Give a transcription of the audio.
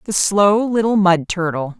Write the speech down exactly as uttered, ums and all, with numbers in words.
The Slow Little Mud Turtle.